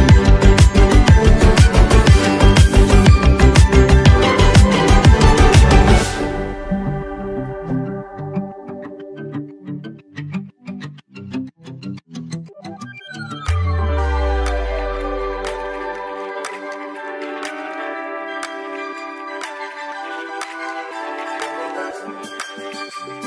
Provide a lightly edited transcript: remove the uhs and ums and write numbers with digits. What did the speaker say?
(no speech)